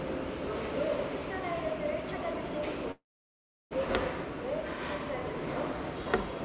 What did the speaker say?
(no speech)